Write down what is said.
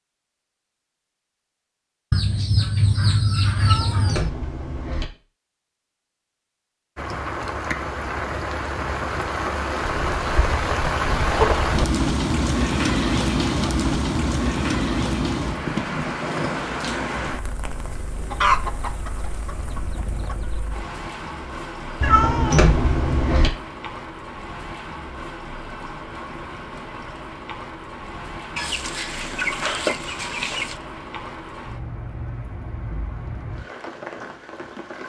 (no speech)